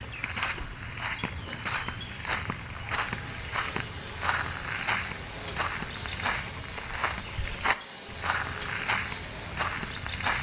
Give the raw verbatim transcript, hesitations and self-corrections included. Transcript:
(no speech)